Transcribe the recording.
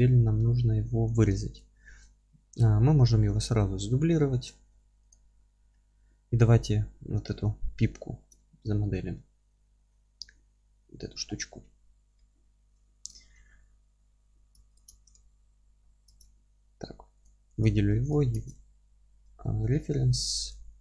или нам нужно его вырезать. Мы можем его сразу сдублировать. И давайте вот эту пипку замоделим. Вот эту штучку. Так, выделю его. Reference.